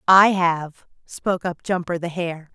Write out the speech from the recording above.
"I have," spoke up Jumper the Hare.